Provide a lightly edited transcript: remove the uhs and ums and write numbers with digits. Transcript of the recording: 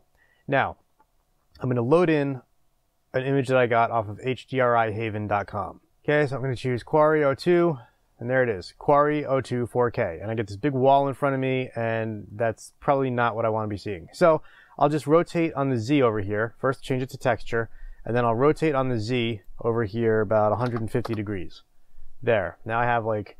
Now, I'm going to load in an image that I got off of hdrihaven.com. Okay, so I'm going to choose Quarry O2, and there it is, Quarry O2 4K. And I get this big wall in front of me, and that's probably not what I want to be seeing. So I'll just rotate on the Z over here. First, change it to texture, and then I'll rotate on the Z over here about 150 degrees. There. Now I have like